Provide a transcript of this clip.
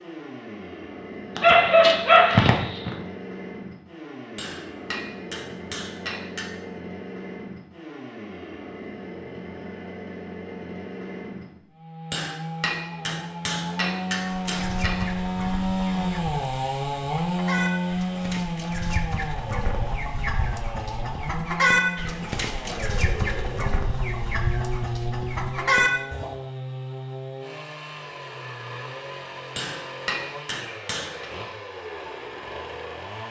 (no speech)